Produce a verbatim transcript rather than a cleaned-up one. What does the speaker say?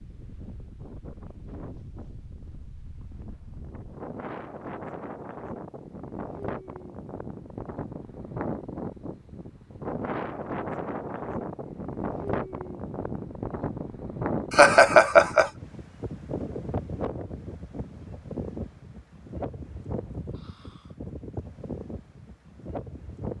(no speech)